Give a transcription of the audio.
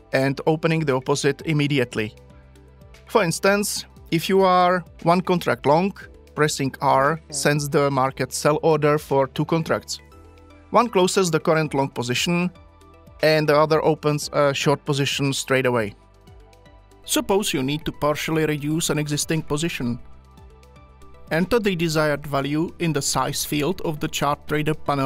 and opening the opposite immediately. For instance, if you are 1 contract long, pressing R sends the market sell order for 2 contracts. One closes the current long position and the other opens a short position straight away. Suppose you need to partially reduce an existing position. Enter the desired value in the size field of the chart trader panel.